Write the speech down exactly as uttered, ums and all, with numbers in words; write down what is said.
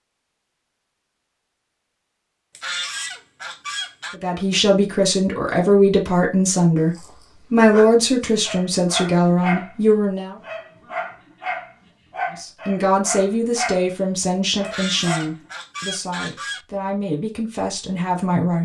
that he shall be christened or ever we depart in sunder. My lord Sir Tristram, said Sir Galeron, you are now, and God save you this day from censorship and shame. Decide that I may be confessed and have my right.